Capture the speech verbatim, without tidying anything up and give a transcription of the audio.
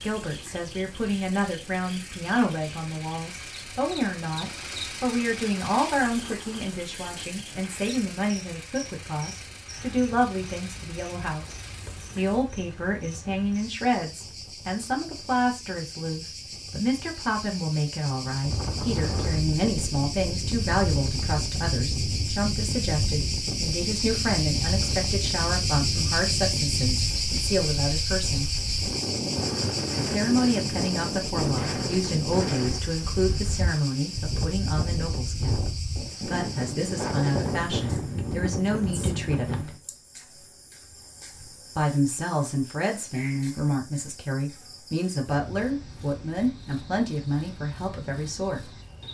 Gilbert says we are putting another brown piano leg on the walls, but we are not, for we are doing all of our own cooking and dishwashing and saving the money that a cook would cost to do lovely things to the yellow house. The old paper is hanging in shreds, and some of the plaster is loose, but Mister Popham will make it all right. Peter, carrying many small things too valuable to trust to others, jumped as suggested, and gave his new friend an unexpected shower of bumps from hard substances concealed about his person. The ceremony of cutting off the forelock used in old days to include the ceremony of putting on the noble's cap. But as this has gone out of fashion, there is no need to treat of it. By themselves in Fred's family, remarked Missus Carey, means a butler, footman, and plenty of money for help of every sort.